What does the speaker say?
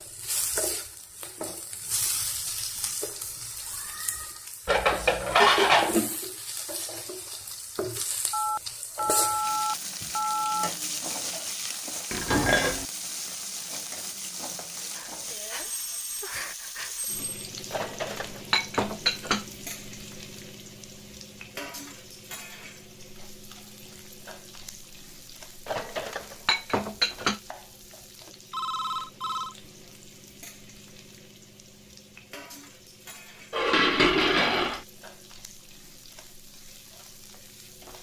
(no speech)